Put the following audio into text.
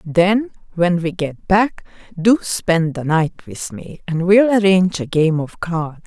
Then, when we get back, do spend the night with me and we'll arrange a game of cards.